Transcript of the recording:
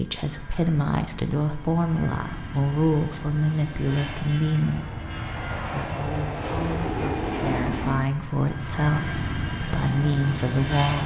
which has epitomized into a formula or rule for manipular convenience. It rules only after verifying for itself by means of the wall.